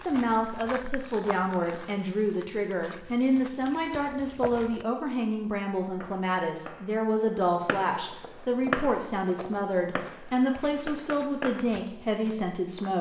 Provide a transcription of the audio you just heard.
the mouth of the pistol downward and drew the trigger, and in the semi-darkness below the overhanging brambles and clematis there was a dull flash. The report sounded smothered, and the place was filled with the dank, heavy-scented smoke.